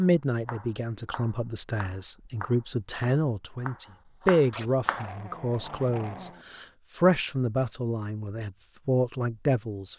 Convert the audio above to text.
midnight they began to clump up the stairs in groups of 10 or 20, big rough men in coarse clothes, fresh from the battle line where they had fought like devils